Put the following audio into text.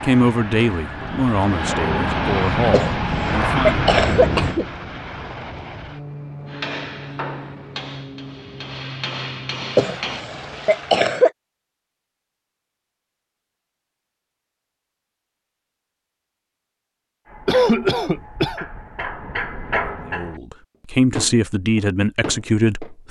came over daily, or almost daily, to Boar Hall and feed. Came to see if the deed had been executed